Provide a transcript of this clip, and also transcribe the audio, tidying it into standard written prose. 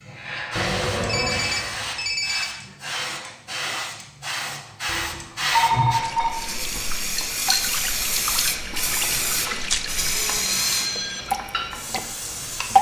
(no speech)